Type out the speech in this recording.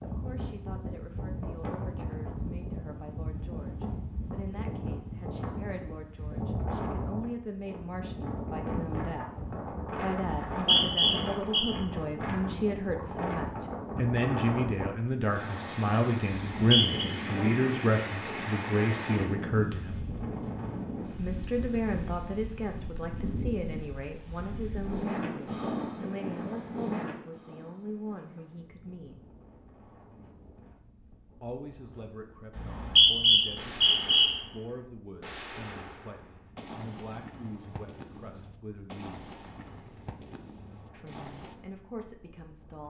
Of course she thought that it referred to the old overtures made to her by Lord George, but in that case, had she married Lord George, she could only have been made Marchioness by his own death. By that, and by the death of the little Popenjoy of whom she had heard so much. And then Jimmie Dale in the darkness smiled again grimly as the leader's reference to the Gray Seal recurred to him. Mr. De Baron thought that his guest would like to see at any rate one of his own family, and Lady Alice Falkland was the only one whom he could meet. Always as Leverett crept on, pulling the deadly pace, the floor of the woods trembled slightly, and the black ooze of wet crust withered leaves. For him, and of course it becomes dull.